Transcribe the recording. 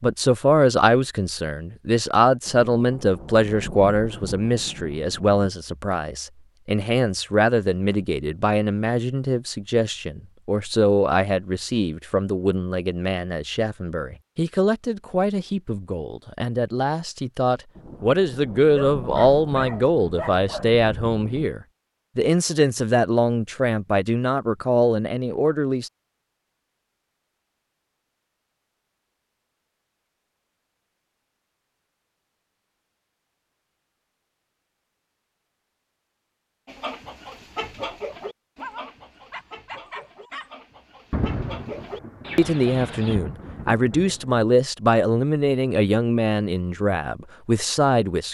But so far as I was concerned, this odd settlement of pleasure squatters was a mystery as well as a surprise, enhanced rather than mitigated by an imaginative suggestion, or so I had received from the wooden-legged man at Shaphambury. He collected quite a heap of gold, and at last he thought, "What is the good of all my gold if I stay at home here?" The incidents of that long tramp I do not recall in any orderly Late in the afternoon, I reduced my list by eliminating a young man in drab, with side whiskers.